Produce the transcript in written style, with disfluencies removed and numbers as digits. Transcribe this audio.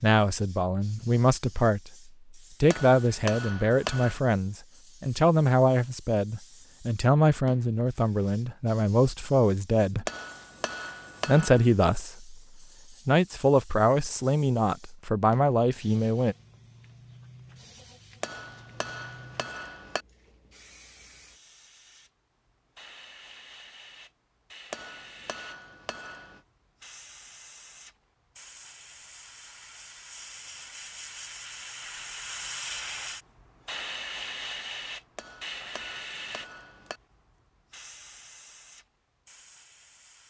"Now," said Balin, "we must depart. Take thou this head and bear it to my friends, and tell them how I have sped, and tell my friends in Northumberland that my most foe is dead." Then said he thus, "Knights full of prowess, slay me not, for by my life ye may win."